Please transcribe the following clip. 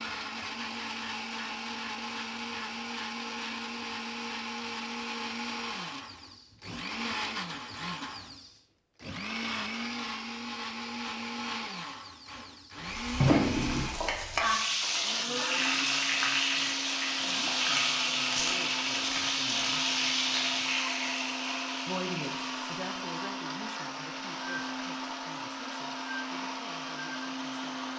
Voided. Adaptive recognition of the key first takes from the sensor to determine the new frequency.